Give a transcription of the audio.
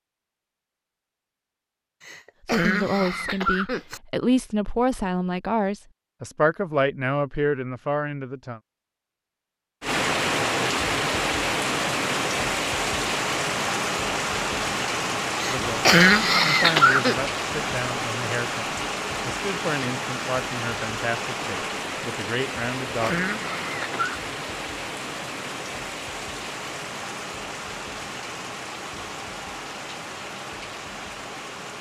Things are always skimpy, at least in a poor asylum like ours. A spark of light now appeared in the far end of the tunnel. And finally was about to sit down on the haircut. I stood for an instant watching her fantastic face, with the great rounded dog.